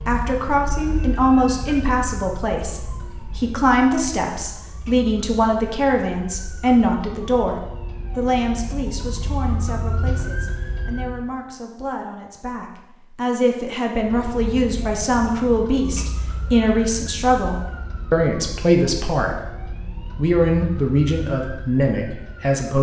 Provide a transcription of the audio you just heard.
After crossing an almost impassable place, he climbed the steps leading to one of the caravans and knocked at the door. The lamb's fleece was torn in several places, and there were marks of blood on its back, as if it had been roughly used by some cruel beast in a recent struggle. Variants play this part. We are in the region of Nemik, as opposed